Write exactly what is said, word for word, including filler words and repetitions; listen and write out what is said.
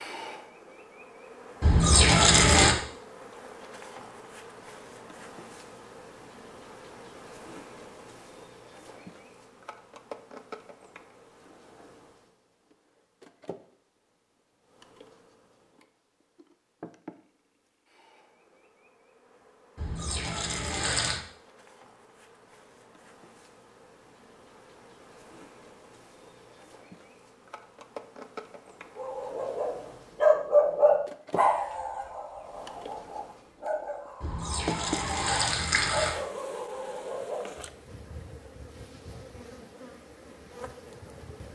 (no speech)